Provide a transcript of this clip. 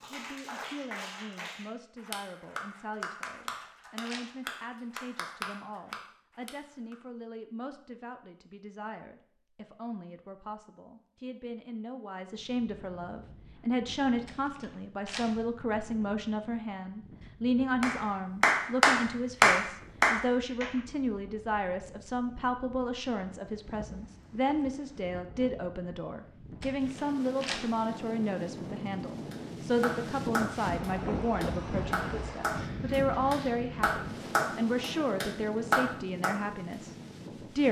would be a healing of wounds most desirable and salutary, an arrangement advantageous to them all, a destiny for Lily most devoutly to be desired, if only it were possible. He had been in no wise ashamed of her love, and had shown it constantly by some little caressing motion of her hand, leaning on his arm, looking into his face, as though she were continually desirous of some palpable assurance of his presence. Then Mrs. Dale did open the door, giving some little premonitory notice with the handle, so that the couple inside might be warned of approaching footsteps. But they were all very happy, and were sure that there was safety in their happiness.